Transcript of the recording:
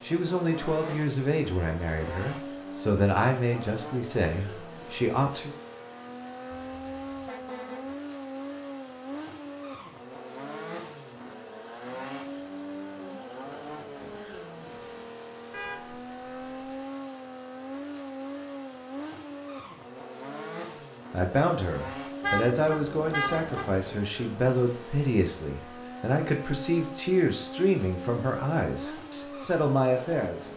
She was only 12 years of age when I married her, so that I may justly say, she ought to. I bound her, and as I was going to sacrifice her, she bellowed piteously, and I could perceive tears streaming from her eyes. Settle my affairs.